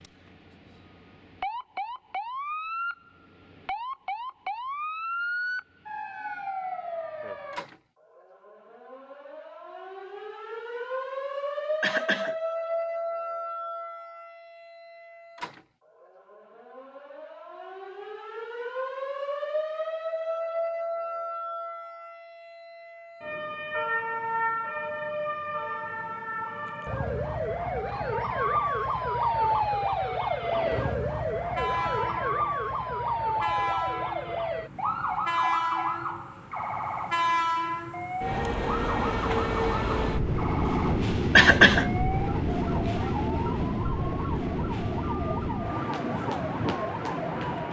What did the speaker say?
(no speech)